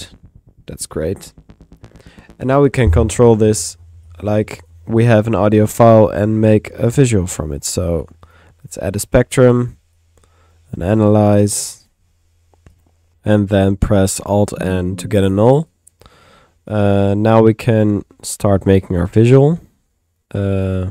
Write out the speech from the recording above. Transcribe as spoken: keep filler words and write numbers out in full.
That's great. And now we can control this like we have an audio file and make a visual from it. So let's add a spectrum and analyze, and then press Alt N to get a null. Uh, now we can start making our visual. Uh,